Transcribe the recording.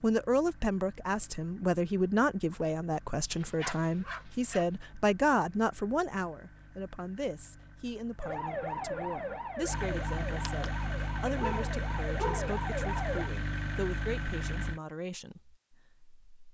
When the Earl of Pembroke asked him whether he would not give way on that question for a time, he said, "By God, not for 1 hour!" and upon this he and the Parliament went to war. This great example set it. Other members took courage and spoke the truth coolly, though with great patience and moderation.